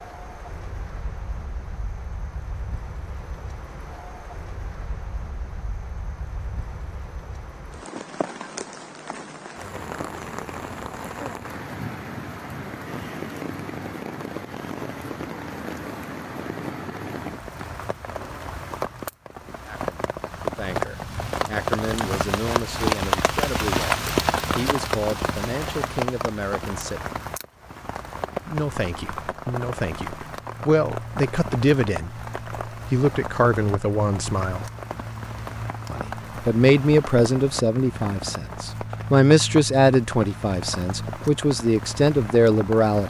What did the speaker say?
Banker. Ackerman was enormously and incredibly wealthy. He was called Financial King of American City. No thank you. No thank you. Well, they cut the dividend. He looked at Carvin with a wan smile. But made me a present of 75 cents. My mistress added 25 cents, which was the extent of their liberality.